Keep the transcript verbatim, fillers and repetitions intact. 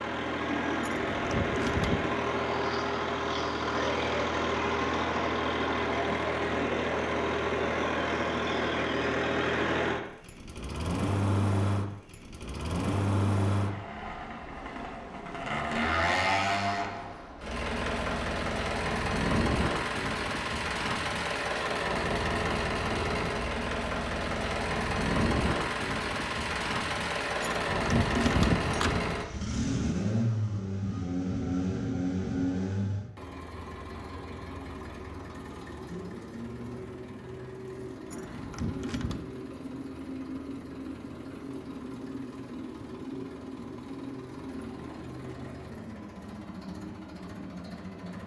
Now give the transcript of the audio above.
(no speech)